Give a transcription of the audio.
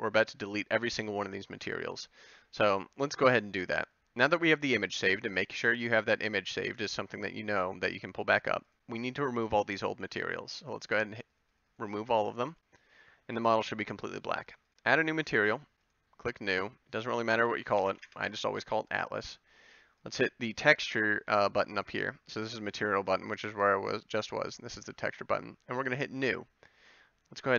we're about to delete every single one of these materials. So let's go ahead and do that. Now that we have the image saved, and make sure you have that image saved as something that you know that you can pull back up, we need to remove all these old materials. So let's go ahead and remove all of them, and the model should be completely black. Add a new material, click new. It doesn't really matter what you call it. I just always call it Atlas. Let's hit the texture button up here. So this is material button, which is where I just was. This is the texture button, and we're going to hit new. Let's go ahead